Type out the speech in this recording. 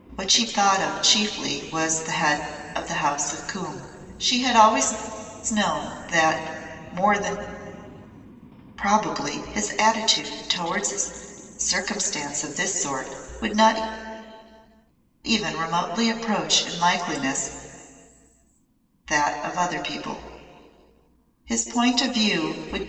What she thought of chiefly was the Head of the House of Coombe. She had always known that more than probably his attitude towards a circumstance of this sort would not even remotely approach in likeliness that of other people. His point of view would